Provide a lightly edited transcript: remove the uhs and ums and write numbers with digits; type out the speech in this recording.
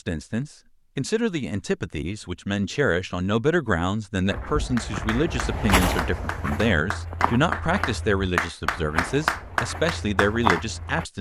instance, consider the antipathies which men cherish on no better grounds than that persons whose religious opinions are different from theirs do not practice their religious observances, especially their religious abstinence.